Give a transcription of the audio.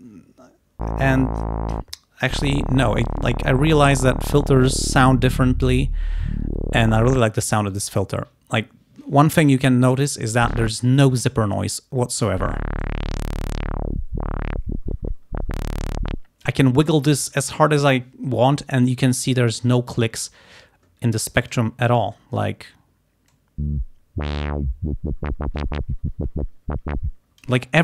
and actually, no, I realized that filters sound differently, and I really like the sound of this filter. Like, one thing you can notice is that there's no zipper noise whatsoever. I can wiggle this as hard as I want, and you can see there's no clicks in the spectrum at all. Like